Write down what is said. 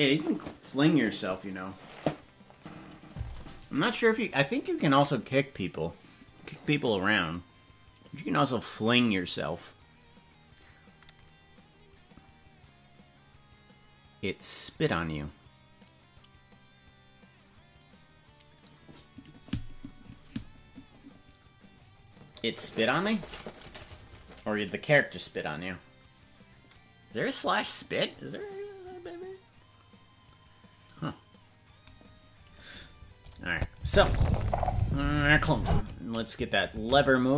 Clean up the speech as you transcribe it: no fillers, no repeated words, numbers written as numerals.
Yeah, you can fling yourself, you know. I'm not sure if you... I think you can also kick people. Kick people around. You can also fling yourself. It spit on you. It spit on me? Or did the character spit on you? Is there a slash spit? Is there? Huh. Alright, so. Let's get that lever move.